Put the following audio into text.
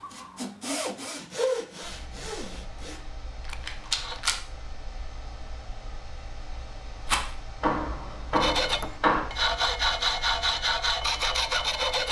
(no speech)